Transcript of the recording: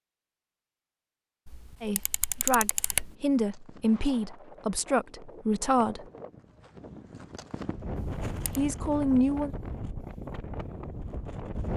Drag, hinder, impede, obstruct, retard. He is calling new one.